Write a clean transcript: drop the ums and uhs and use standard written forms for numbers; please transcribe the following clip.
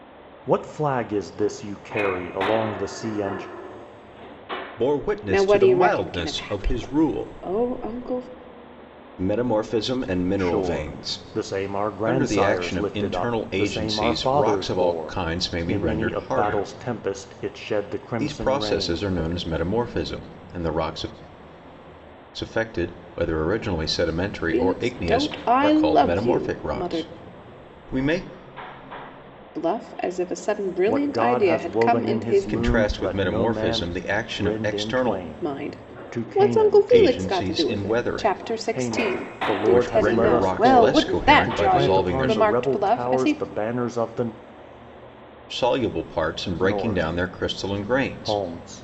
What flag is this you carry along the sea and bore witness to the mildness of his rule? Oh, Uncle. Metamorphism and mineral veins. The same our grandsires. Under the action of internal agencies, rocks of all kinds may be rendered harder. Battle's tempest, it shed the crimson These processes are known as metamorphism, and the rocks affected, whether originally sedimentary or igneous, are called metamorphic rocks. We may bluff as if a sudden brilliant idea had come into his contrast with metamorphism, the action of external mind. What's Uncle Felix got to do with it? Chapter 16. Which render rocks less coherent by dissolving their the banners of the soluble parts and breaking down their crystalline grains.